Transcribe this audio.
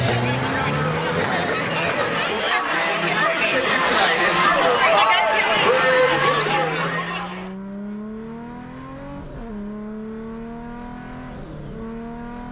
(no speech)